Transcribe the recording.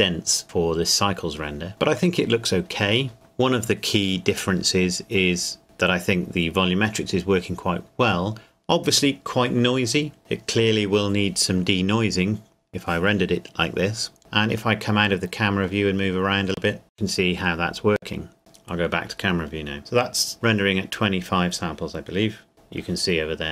dense for this cycles render, but I think it looks okay. One of the key differences is that I think the volumetrics is working quite well. Obviously quite noisy. It clearly will need some denoising if I rendered it like this. And if I come out of the camera view and move around a little bit, you can see how that's working. I'll go back to camera view now. So that's rendering at 25 samples, I believe. You can see over there